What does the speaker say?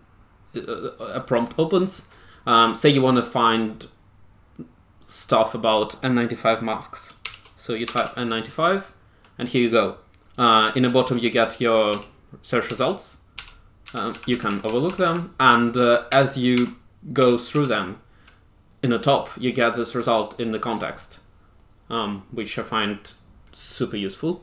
a prompt opens. Say you want to find stuff about N95 masks. So you type N95, and here you go. In the bottom you get your search results. You can overlook them, and as you go through them, in the top you get this result in the context, which I find super useful.